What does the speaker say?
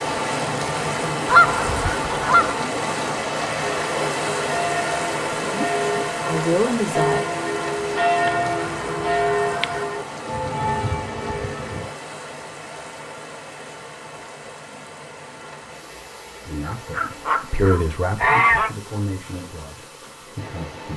Will and desire. Nothing. Purity is rapid to the formation of blood.